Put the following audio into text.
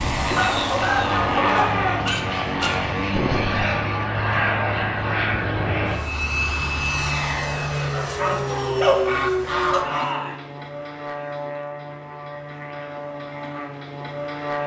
(no speech)